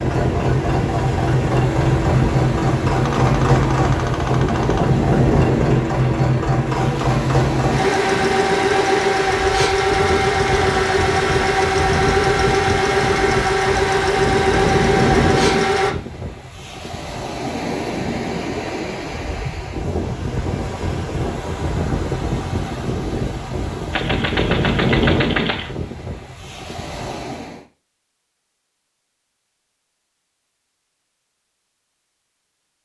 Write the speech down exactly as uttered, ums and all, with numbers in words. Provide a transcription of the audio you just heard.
(no speech)